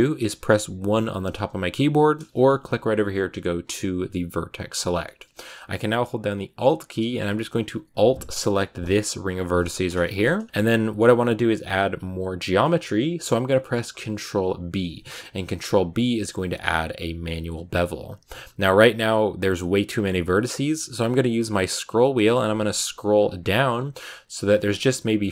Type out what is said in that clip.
is press 1 on the top of my keyboard or click right over here to go to the vertex select. I can now hold down the Alt key and I'm just going to Alt select this ring of vertices right here. And then what I want to do is add more geometry. So I'm going to press Control B, and Control B is going to add a manual bevel. Now, right now there's way too many vertices. So I'm going to use my scroll wheel and I'm going to scroll down so that there's just maybe